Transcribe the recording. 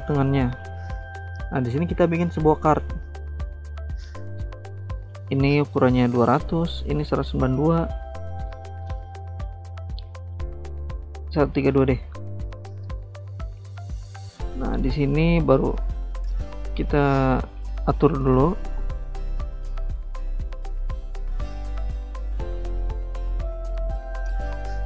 tengahnya. Nah, di sini kita bikin sebuah card. Ini ukurannya 200, ini 192, 132 deh. Nah, di sini baru kita atur dulu.